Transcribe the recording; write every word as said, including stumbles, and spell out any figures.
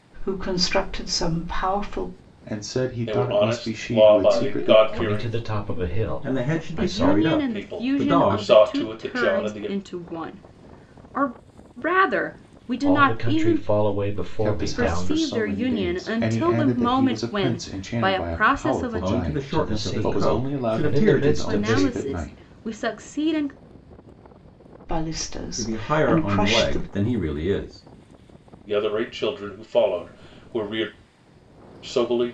who constructed some powerful... And said he they thought it must be she who would secretly coming to the top of a hill. And the head should be carried up. And the fusion the of the two to turns the... into one. Or rather, we do All not the even fall away before perceive their union days. Until the moment when, by a process of adjustment, the shortness of the was only allowed to appear to analysis, we succeed in ballistas to be higher on the leg them. Than he really is. The other eight children who followed were reared soberly